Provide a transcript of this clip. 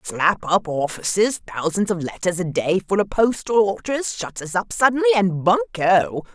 Slap up offices, thousands of letters a day full of postal orders, shutters up suddenly, and bunko!